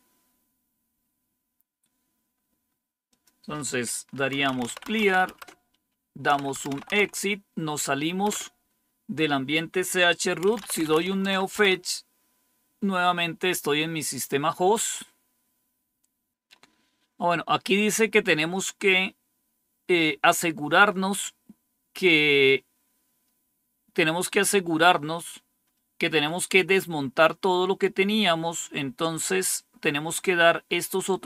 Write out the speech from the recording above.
Entonces daríamos clear, damos un exit, nos salimos del ambiente chroot. Si doy un neofetch, nuevamente estoy en mi sistema host. Bueno, aquí dice que tenemos que asegurarnos que tenemos que desmontar todo lo que teníamos. Entonces tenemos que dar estos otros